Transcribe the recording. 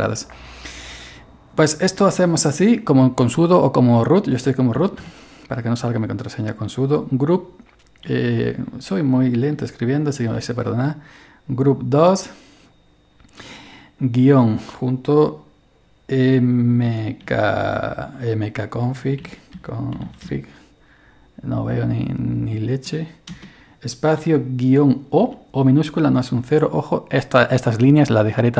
Pues esto hacemos así, como con sudo o como root. Yo estoy como root, para que no salga mi contraseña con sudo. Group, soy muy lento escribiendo, así que me vais a perdonar. Group 2, guión, junto mkconfig, no veo ni leche, espacio, guión o minúscula, no es un 0, ojo, estas líneas las dejaré